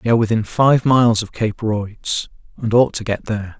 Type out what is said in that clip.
They are within 5 miles of Cape Royds and ought to get there.